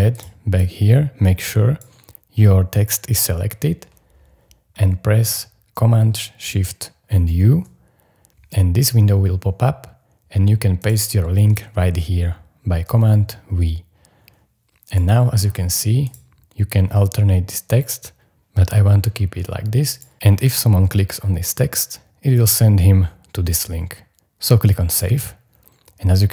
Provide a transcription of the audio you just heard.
Head back here, make sure your text is selected and press Command, Shift and U, and this window will pop up and you can paste your link right here by Command V. And now, as you can see, you can alternate this text, but I want to keep it like this. And if someone clicks on this text, it will send him to this link. So click on Save. And as you